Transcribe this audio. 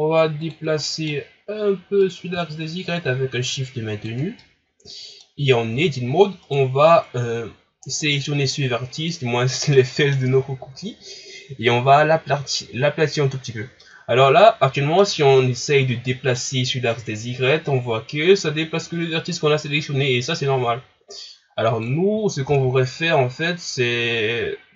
On va déplacer un peu sur l'axe des Y avec un Shift maintenu. Et en Edit Mode, on va sélectionner ce vertice, du moins les fesses de notre cookie. Et on va l'aplatir un tout petit peu. Alors là, actuellement, si on essaye de déplacer sur l'axe des Y, on voit que ça déplace que le vertice qu'on a sélectionné. Et ça, c'est normal. Alors nous, ce qu'on voudrait faire, en fait, c'est